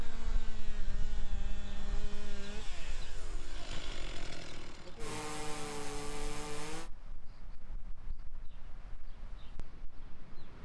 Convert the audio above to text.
(no speech)